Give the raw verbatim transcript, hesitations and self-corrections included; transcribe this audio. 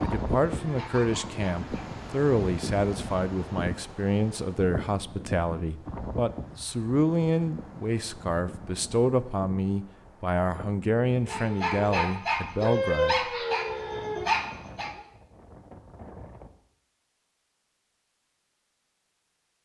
I departed from the Kurdish camp, thoroughly satisfied with my experience of their hospitality, but cerulean waistcarf bestowed upon me by our Hungarian friend Idali at Belgrade.